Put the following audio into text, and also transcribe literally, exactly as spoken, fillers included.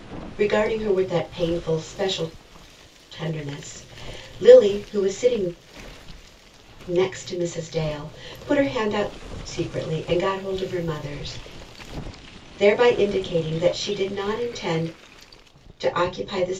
regarding her with that painful, special tenderness. Lily, who was sitting next to Missus Dale, put her hand out secretly and got hold of her mother's, thereby indicating that she did not intend to occupy the